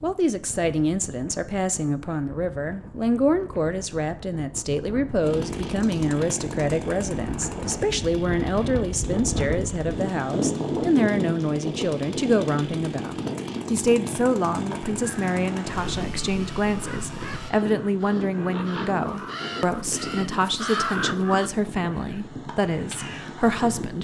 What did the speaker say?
While these exciting incidents are passing upon the river, Llangorren Court is wrapped in that stately repose, becoming an aristocratic residence, especially where an elderly spinster is head of the house and there are no noisy children to go romping about. He stayed so long that Princess Mary and Natasha exchanged glances, evidently wondering when he would go. Roast, Natasha's attention was her family, that is, her husband,